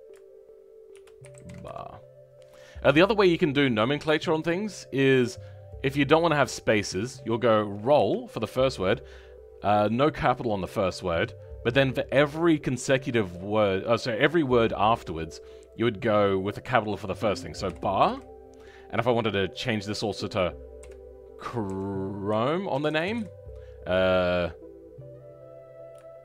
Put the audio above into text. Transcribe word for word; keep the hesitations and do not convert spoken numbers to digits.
Bar. Uh, the other way you can do nomenclature on things is, if you don't want to have spaces, you'll go roll for the first word, uh, no capital on the first word, but then for every consecutive word, oh, sorry, every word afterwards, you would go with a capital for the first thing. So bar, and if I wanted to change this also to Chrome on the name, uh,